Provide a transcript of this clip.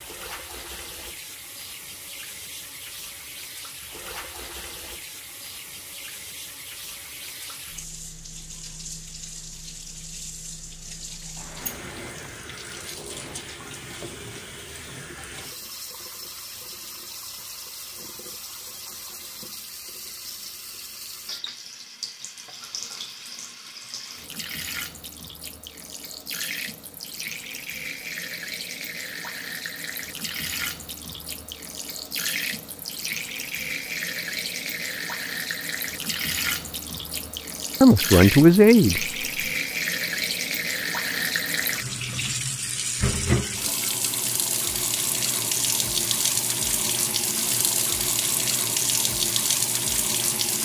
I must run to his aid.